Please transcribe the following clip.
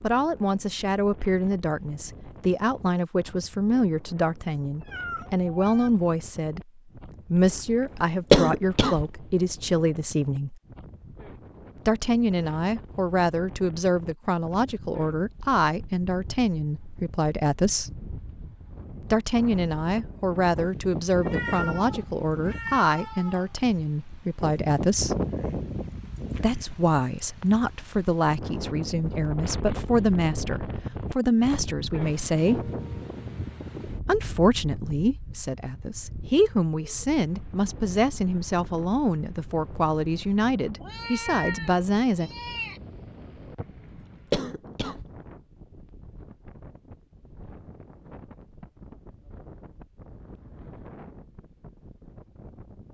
But all at once a shadow appeared in the darkness, the outline of which was familiar to D'Artagnan, and a well-known voice said, "Monsieur, I have brought your cloak; it is chilly this evening." "D'Artagnan and I, or rather, to observe the chronological order, I and D'Artagnan," replied Athos. "D'Artagnan and I, or rather, to observe the chronological order, I and D'Artagnan," replied Athos. "That's wise, not for the lackeys," resumed Aramis, "but for the master. For the masters, we may say." "Unfortunately," said Athos, "he whom we send must possess in himself alone the four qualities united. Besides, Bazin is